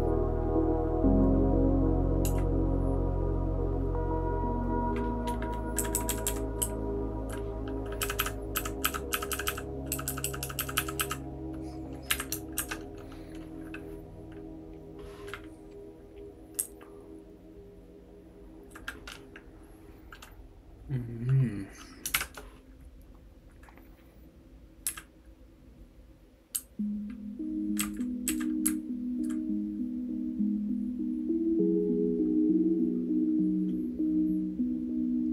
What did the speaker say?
(no speech)